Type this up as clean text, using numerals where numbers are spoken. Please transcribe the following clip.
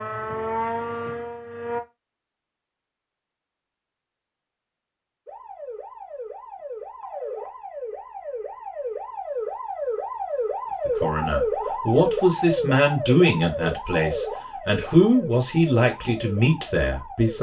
The coroner: What was this man doing at that place, and who was he likely to meet there?